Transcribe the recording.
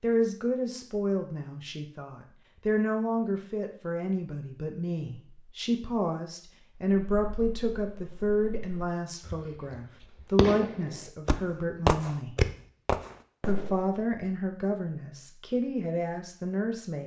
"They're as good as spoiled now," she thought. "They're no longer fit for anybody but me." She paused and abruptly took up the third and last photograph, the likeness of Herbert Linley. Her father and her governess. Kitty had asked the nursemaid